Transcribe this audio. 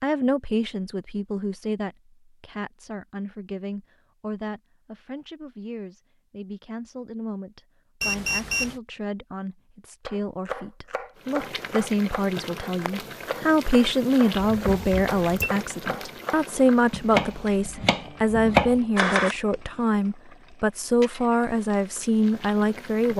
I have no patience with people who say that cats are unforgiving, or that a friendship of years may be cancelled in a moment by an accidental tread on its tail or feet. Look, the same parties will tell you how patiently a dog will bear a like accident. I'll not say much about the place, as I've been here but a short time, but so far as I've seen, I like very well.